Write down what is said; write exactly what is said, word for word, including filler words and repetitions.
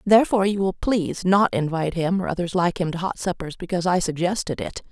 Therefore you will please not invite him or others like him to hot suppers because I suggested it.